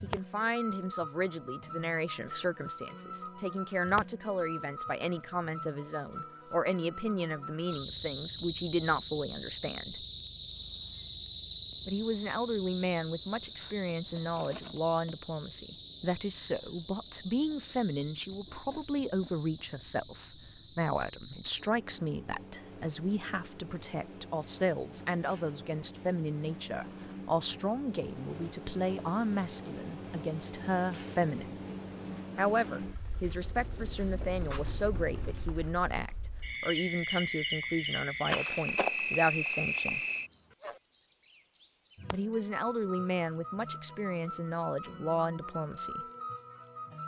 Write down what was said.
He confined himself rigidly to the narration of circumstances, taking care not to color events by any comment of his own, or any opinion of the meaning of things which he did not fully understand. But he was an elderly man with much experience and knowledge of law and diplomacy. "That is so, but being feminine, she will probably overreach herself. Now, Adam, it strikes me that, as we have to protect ourselves and others against feminine nature, our strong game will be to play our masculine against her feminine." However, his respect for Sir Nathaniel was so great that he would not act, or even come to a conclusion on a vital point, without his sanction. But he was an elderly man with much experience and knowledge of law and diplomacy.